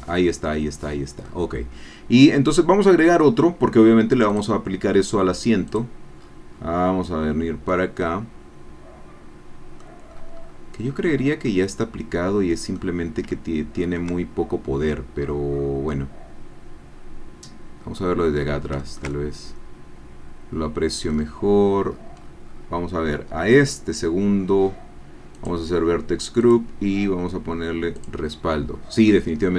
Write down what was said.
Ahí está. Ok. Y entonces vamos a agregar otro, porque obviamente le vamos a aplicar eso al asiento. Vamos a venir para acá. Que yo creería que ya está aplicado y es simplemente que tiene muy poco poder, pero bueno. Vamos a verlo desde acá atrás, tal vez lo aprecio mejor. Vamos a ver, a este segundo vamos a hacer vertex group y vamos a ponerle respaldo. Sí, definitivamente